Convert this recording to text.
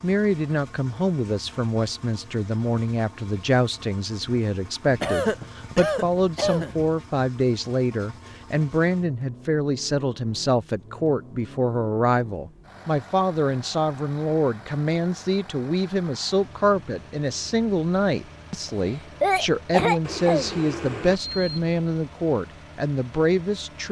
Mary did not come home with us from Westminster the morning after the joustings as we had expected, but followed some 4 or 5 days later, and Brandon had fairly settled himself at court before her arrival. My father and sovereign lord commands thee to weave him a silk carpet in a single night. Lastly, Sir Edwin says he is the best read man in the court, and the bravest,